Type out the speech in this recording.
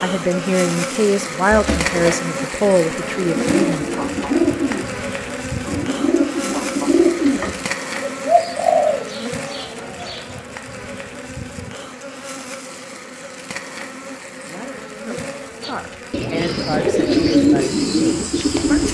I had been hearing Matthias' wild comparison of the pole with the tree of freedom. And Clark said she was about to